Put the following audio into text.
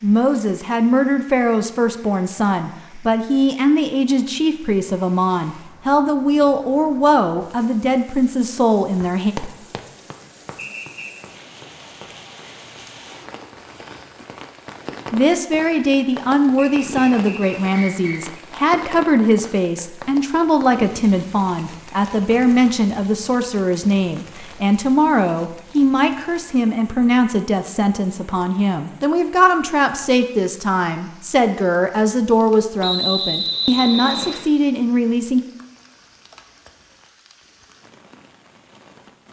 Moses had murdered Pharaoh's firstborn son, but he and the aged chief priests of Ammon held the weal or woe of the dead prince's soul in their hands. This very day the unworthy son of the great Ramesses had covered his face and trembled like a timid fawn at the bare mention of the sorcerer's name, and tomorrow he might curse him and pronounce a death sentence upon him. "Then we've got him trapped safe this time," said Gur as the door was thrown open. He had not succeeded in releasing